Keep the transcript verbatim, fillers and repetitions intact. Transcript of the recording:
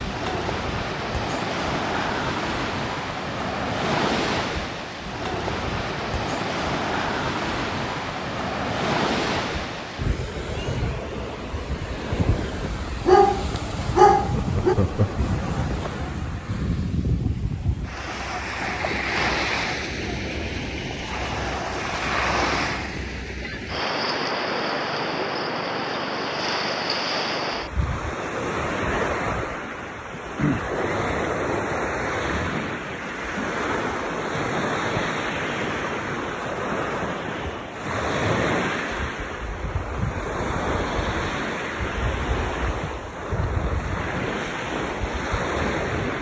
(no speech)